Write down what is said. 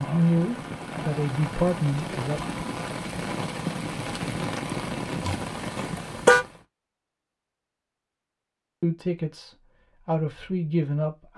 here that a department is up. Two tickets out of 3 given up.